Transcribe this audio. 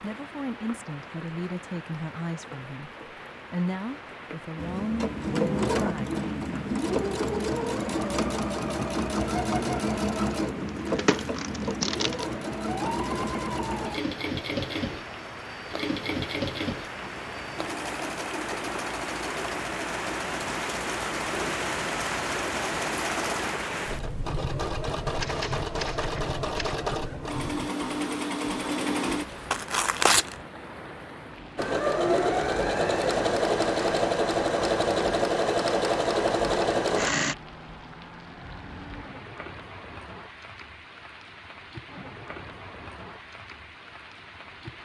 Never for an instant had Alida taken her eyes from him, and now, with a long, wailing cry,